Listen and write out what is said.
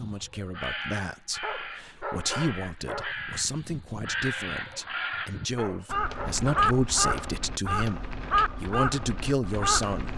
so much care about that. What he wanted was something quite different, and Jove has not vouchsafed it to him. He wanted to kill your son.